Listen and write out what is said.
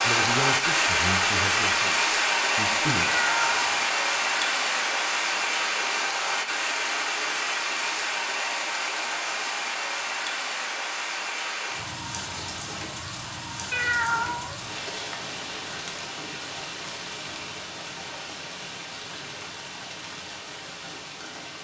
Alors il y a un truc que j'adore faire, c'est fumer.